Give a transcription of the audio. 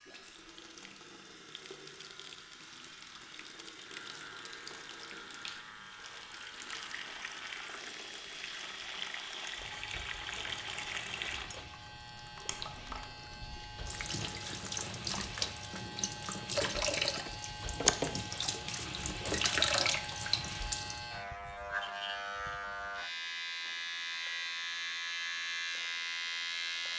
(no speech)